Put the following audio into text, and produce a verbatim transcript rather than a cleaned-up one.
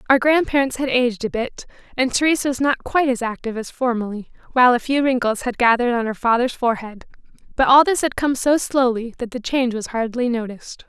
Our grandparents had aged a bit, and Therese was not quite as active as formerly, while a few wrinkles had gathered on her father's forehead. But all this had come so slowly that the change was hardly noticed.